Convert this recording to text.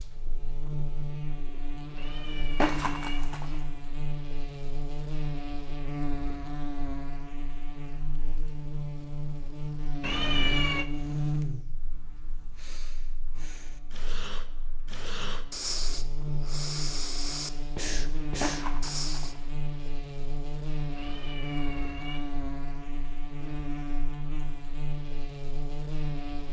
(no speech)